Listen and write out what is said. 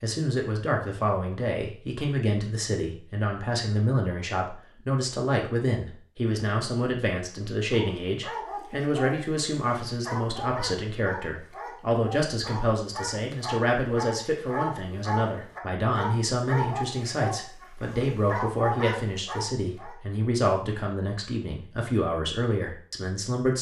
As soon as it was dark the following day, he came again to the city, and on passing the millinery shop, noticed a light within. He was now somewhat advanced into the shaving age, and was ready to assume offices the most opposite in character. Although justice compels us to say Mr. Rapid was as fit for one thing as another. By dawn he saw many interesting sights, but day broke before he had finished the city, and he resolved to come the next evening, a few hours earlier. His men slumbered